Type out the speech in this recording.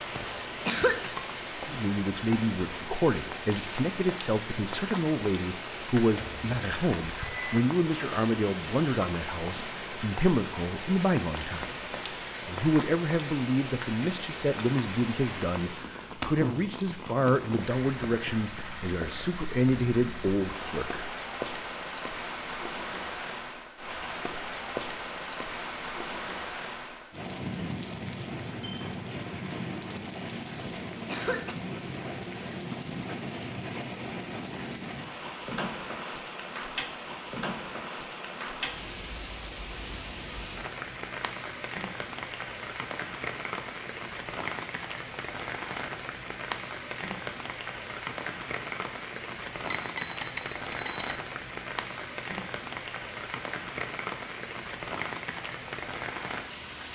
which may be recorded, as it connected itself with a certain old lady who was not at home when you and Mr. Armadale blundered on that house in Pimlico in the bygone time. And who would ever have believed that the mischief that woman's beauty has done could have reached as far in the downward direction as our superannuated old clerk?